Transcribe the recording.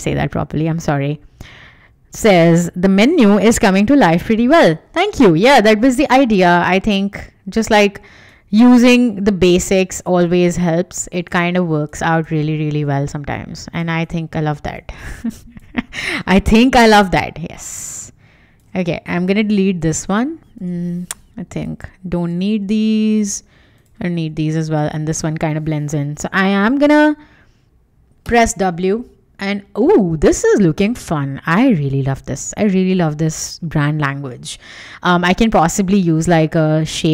say that properly, I'm sorry, says the menu is coming to life pretty well. Thank you. Yeah, that was the idea. I think just like using the basics always helps. It kind of works out really, really well sometimes. And I think I love that. I think I love that. Yes. Okay, I'm going to delete this one. I think don't need these. I need these as well. And this one kind of blends in. So I am going to press W. And oh, this is looking fun. I really love this. I really love this brand language. I can possibly use like a shape